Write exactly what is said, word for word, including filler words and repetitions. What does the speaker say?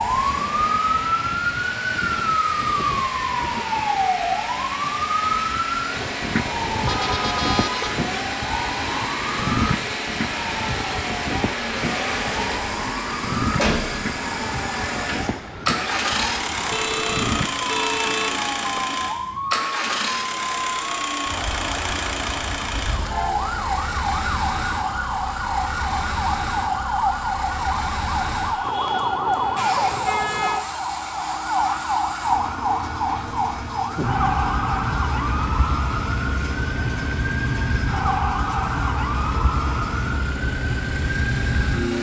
(no speech)